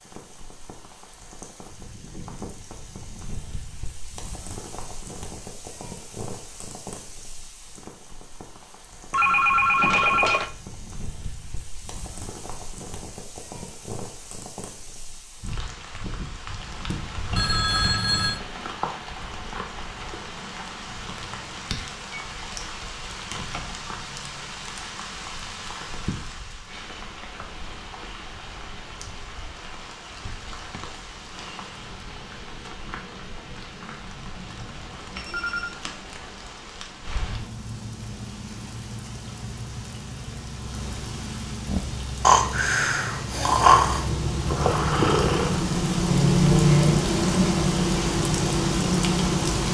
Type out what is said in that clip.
(no speech)